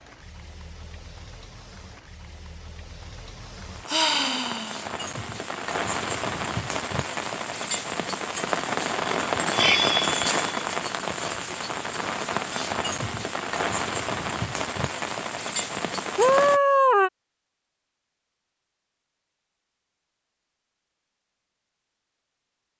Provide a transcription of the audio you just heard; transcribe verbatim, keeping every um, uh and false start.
(no speech)